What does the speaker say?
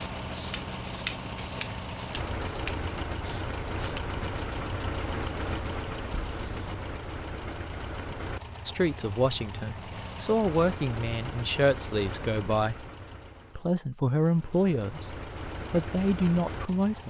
Streets of Washington saw a working man in shirt sleeves go by. Pleasant for her employers, but they do not promote her.